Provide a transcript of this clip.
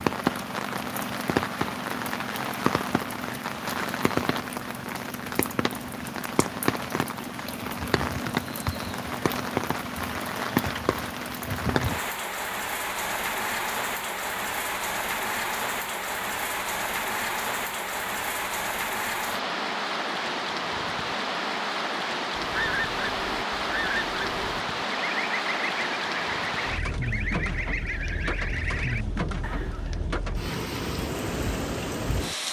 (no speech)